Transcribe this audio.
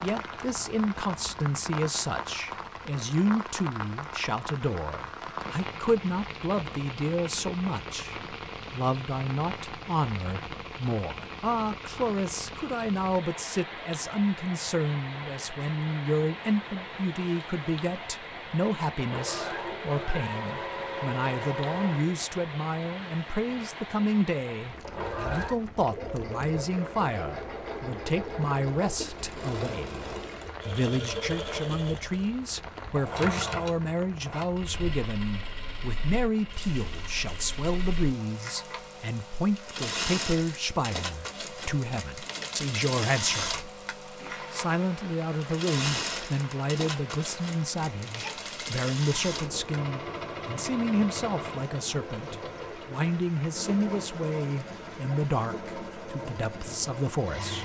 Yet this inconstancy is such as you too shalt adore. I could not love thee, dear, so much, loved I not honour more. Ah, Chloris, could I now but sit as unconcerned as when your infant beauty could beget no happiness or pain, when I the dawn used to admire and praise the coming day, I little thought the rising fire would take my rest away. The village church among the trees, where first our marriage vows were given, with merry peals shall swell the breeze, and point with tapered spire to heaven. Is your answer. Silently out of the room then glided the glistening savage, bearing the serpent skin, and seeming himself like a serpent, winding his sinuous way in the dark to the depths of the forest.